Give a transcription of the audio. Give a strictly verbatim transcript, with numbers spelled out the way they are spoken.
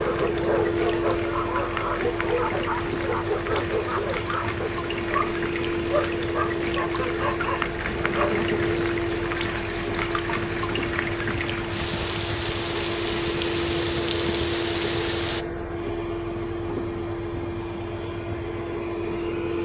(no speech)